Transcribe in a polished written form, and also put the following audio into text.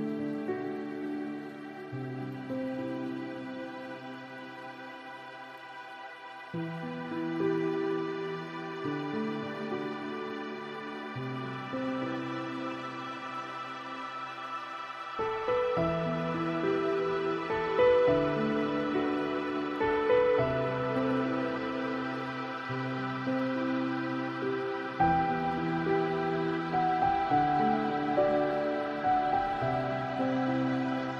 (no speech)